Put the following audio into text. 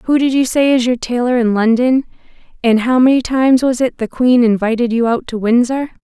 Who did you say is your tailor in London? And how many times was it the Queen invited you out to Windsor?